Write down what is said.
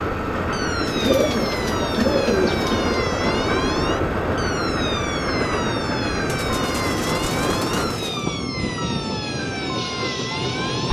(no speech)